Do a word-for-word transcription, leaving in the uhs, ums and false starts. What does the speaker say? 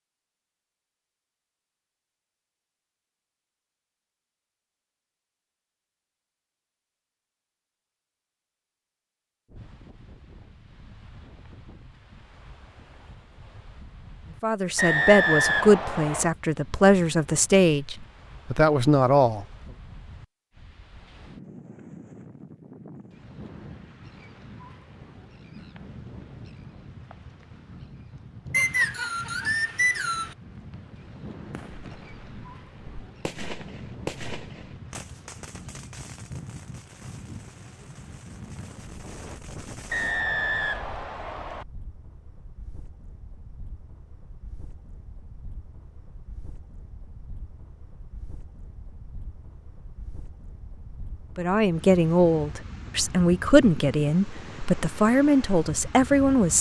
Father said bed was a good place after the pleasures of the stage. But that was not all. But I am getting old, and we couldn't get in, but the firemen told us everyone was